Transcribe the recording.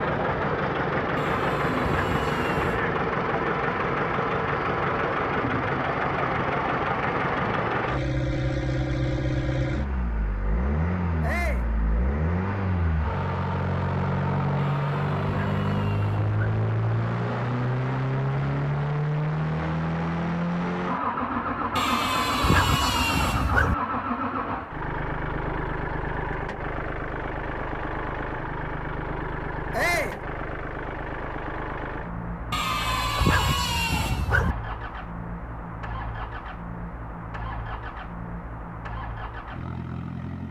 (no speech)